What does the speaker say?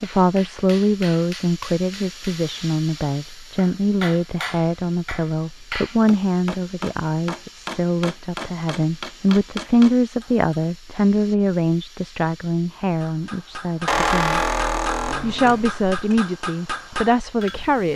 The father slowly rose and quitted his position on the bed, gently laid the head on the pillow, put one hand over the eyes that still looked up to heaven, and with the fingers of the other tenderly arranged the straggling hair on each side of the bed. "You shall be served immediately, but as for the carriage,